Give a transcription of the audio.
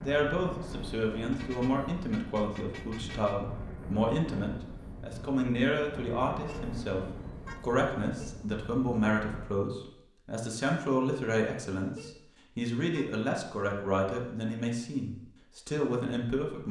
They are both subservient to a more intimate quality of Coote's style, more intimate, as coming nearer to the artist himself. Correctness, that humble merit of prose, as the central literary excellence, he is really a less correct writer than he may seem, still with an imperfect